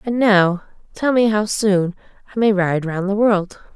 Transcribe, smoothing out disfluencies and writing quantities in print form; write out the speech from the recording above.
And now, tell me how soon I may ride round the world.